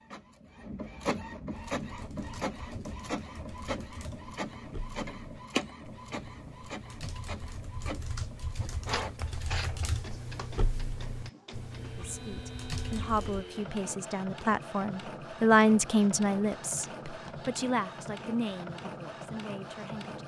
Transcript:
And hobble a few paces down the platform. The lines came to my lips, but she laughed like the neighing of a horse and waved her handkerchief.